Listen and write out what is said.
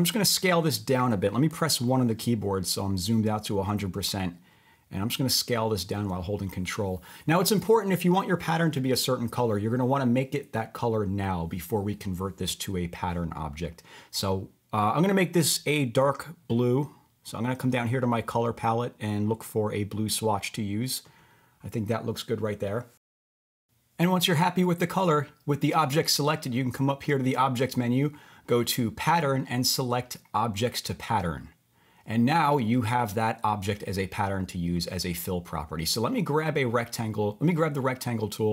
I'm just going to scale this down a bit. Let me press 1 on the keyboard so I'm zoomed out to 100%. And I'm just going to scale this down while holding Control. Now it's important, if you want your pattern to be a certain color, you're going to want to make it that color now before we convert this to a pattern object. So I'm going to make this a dark blue. So I'm going to come down here to my color palette and look for a blue swatch to use. I think that looks good right there. And once you're happy with the color, with the object selected, you can come up here to the Objects menu, go to Pattern, and select Objects to Pattern. And now you have that object as a pattern to use as a fill property. So let me grab a rectangle. Let me grab the rectangle tool.